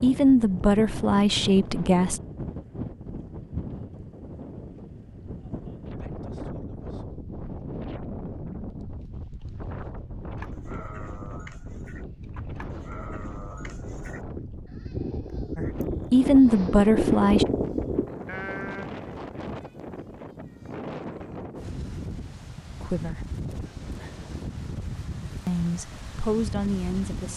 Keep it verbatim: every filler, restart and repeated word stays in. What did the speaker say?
Even the butterfly-shaped gas Even the butterfly quiver posed on the ends of the